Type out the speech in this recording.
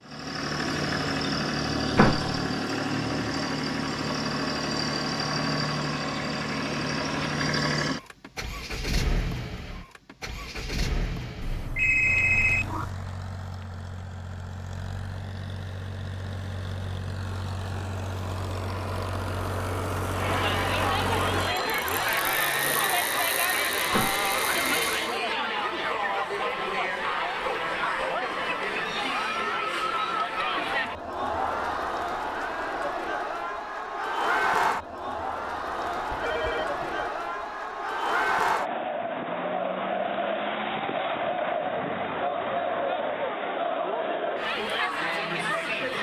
(no speech)